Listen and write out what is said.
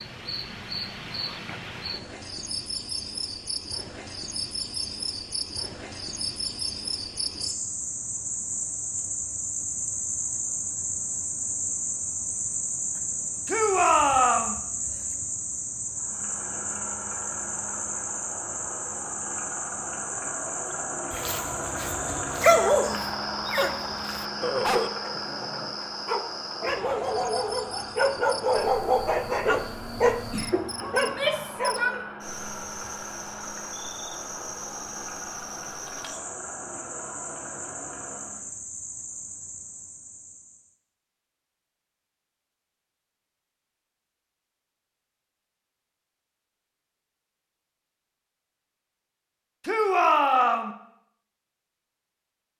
(no speech)